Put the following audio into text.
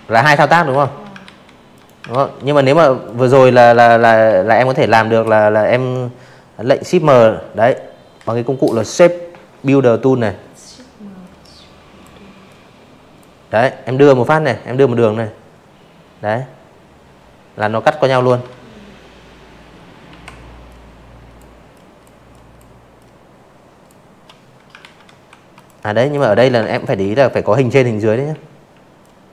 là 2 thao tác đúng không? Đó. Nhưng mà nếu mà vừa rồi là em có thể làm được là em lệnh Shift M đấy bằng cái công cụ là Shape Builder Tool này. Đấy, em đưa một phát này, em đưa một đường này. Đấy. Là nó cắt qua nhau luôn. À đấy, nhưng mà ở đây là em phải để ý là phải có hình trên hình dưới đấy nhé.